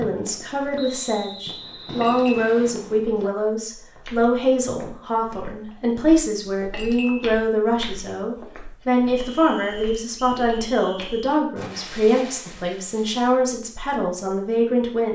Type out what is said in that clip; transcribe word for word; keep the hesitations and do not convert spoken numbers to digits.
Islands covered with sedge, long rows of weeping willows, low hazel, hawthorn, and places where green grow the rushes o', then if the farmer leaves a spot untilled, the dog rose pre empts the place and showers its petals on the vagrant wind.